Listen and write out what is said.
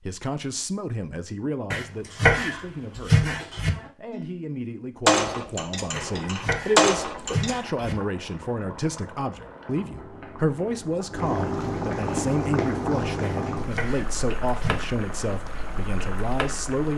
His conscience smote him as he realized that she was thinking of her, and he immediately quelled the qualm by saying that it was natural admiration for an artistic object. Believe you. Her voice was calm, but that same angry flush that had of late so often shown itself began to rise slowly